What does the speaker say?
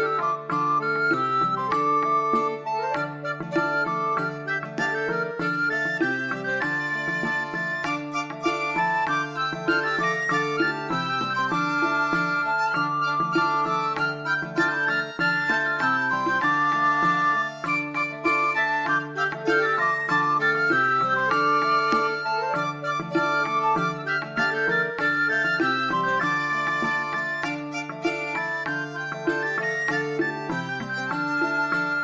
(no speech)